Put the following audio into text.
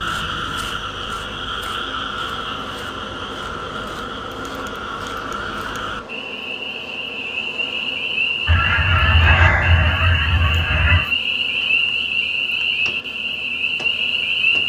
(no speech)